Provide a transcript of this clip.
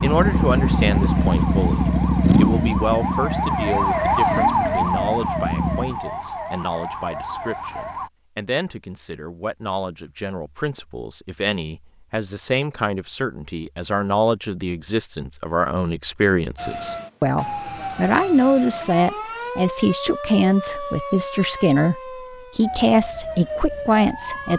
In order to understand this point fully, it will be well first to deal with the difference between knowledge by acquaintance and knowledge by description, and then to consider what knowledge of general principles, if any, has the same kind of certainty as our knowledge of the existence of our own experiences. Well, but I noticed that as he shook hands with Mr. Skinner, he cast a quick glance at